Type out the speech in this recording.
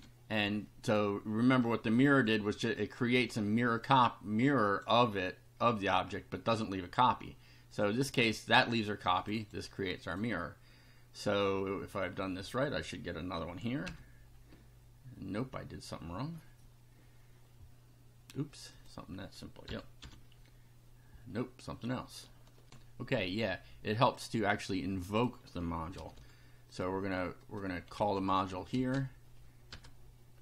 And so remember what the mirror did was it creates a mirror of the object, but doesn't leave a copy. So in this case, that leaves our copy. This creates our mirror. So if I've done this right, I should get another one here. Nope, I did something wrong. Oops, something that simple. Yep. Nope, something else. Okay, yeah, it helps to actually invoke the module. So we're gonna call the module here.